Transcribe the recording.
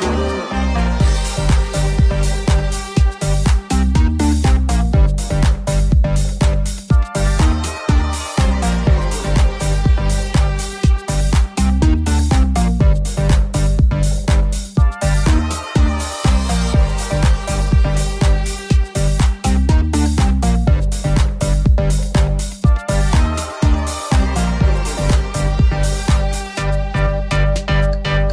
(no speech)